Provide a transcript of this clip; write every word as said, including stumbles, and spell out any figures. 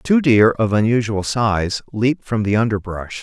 Two deer of unusual size leap from the underbrush.